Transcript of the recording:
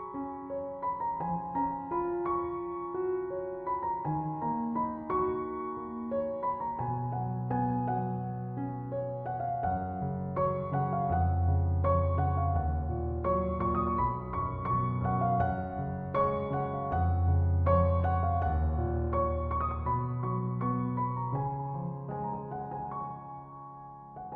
(no speech)